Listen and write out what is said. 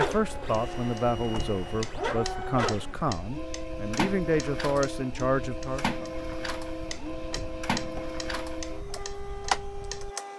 My first thought when the battle was over was for Kantos Khan, and leaving Dejah Thoris in charge of Tarkon.